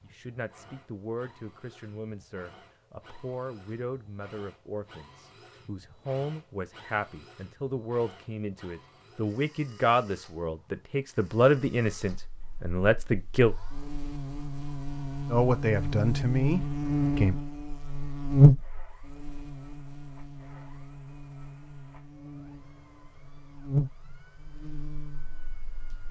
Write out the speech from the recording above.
You should not speak the word to a Christian woman, sir, a poor, widowed mother of orphans, whose home was happy until the world came into it. The wicked, godless world that takes the blood of the innocent and lets the guilt... Oh, what they have done to me? Game.